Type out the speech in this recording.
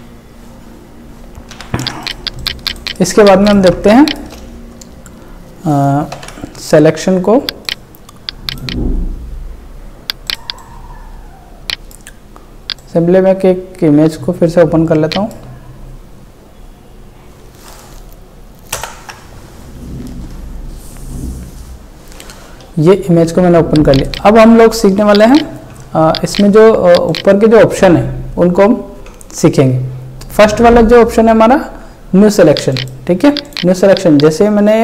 इसके बाद में हम देखते हैं सिलेक्शन को। सिंपली मैं एक इमेज को फिर से ओपन कर लेता हूँ। ये इमेज को मैंने ओपन कर लिया। अब हम लोग सीखने वाले हैं इसमें जो ऊपर के जो ऑप्शन है उनको हम सीखेंगे। फर्स्ट वाला जो ऑप्शन है हमारा न्यू सिलेक्शन, ठीक है। न्यू सिलेक्शन जैसे मैंने